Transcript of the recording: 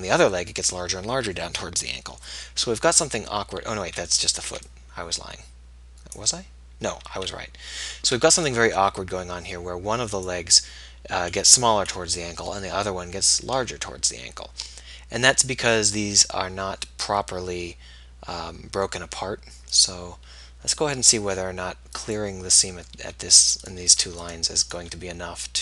the other leg, it gets larger and larger down towards the ankle. So we've got something awkward. Oh no, wait, that's just the foot. I was lying. Was I? No, I was right. So we've got something very awkward going on here where one of the legs gets smaller towards the ankle and the other one gets larger towards the ankle. And that's because these are not properly broken apart. So let's go ahead and see whether or not clearing the seam at in these two lines is going to be enough